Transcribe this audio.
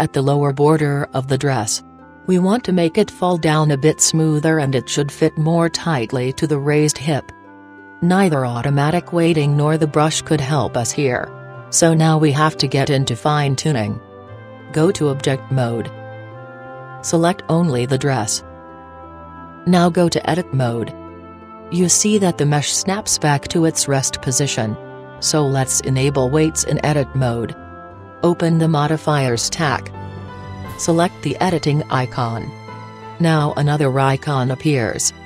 at the lower border of the dress. We want to make it fall down a bit smoother and it should fit more tightly to the raised hip. Neither automatic weighting nor the brush could help us here. So now we have to get into fine-tuning. Go to Object Mode. Select only the dress. Now go to Edit Mode. You see that the mesh snaps back to its rest position. So let's enable weights in Edit Mode. Open the Modifiers tab. Select the editing icon. Now another icon appears.